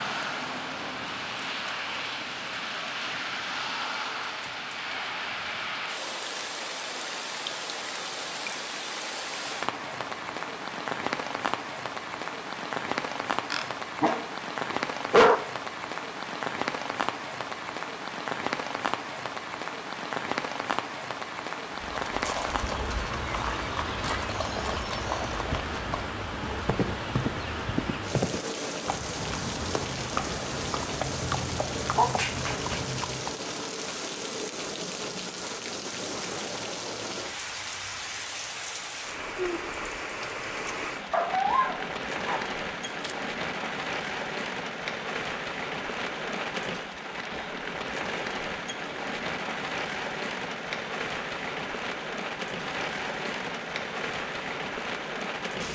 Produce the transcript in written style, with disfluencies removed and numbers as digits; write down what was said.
(no speech)